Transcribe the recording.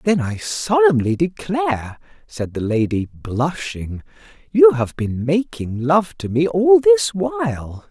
"Then I solemnly declare," said the lady, blushing, "you have been making love to me all this while."